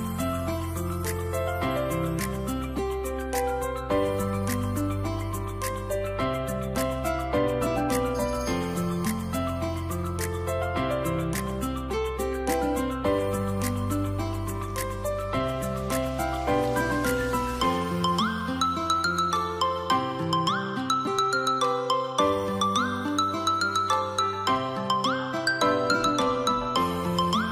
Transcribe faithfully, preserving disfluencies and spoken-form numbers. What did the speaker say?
(no speech)